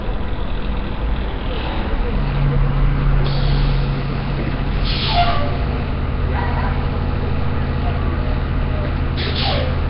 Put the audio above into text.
(no speech)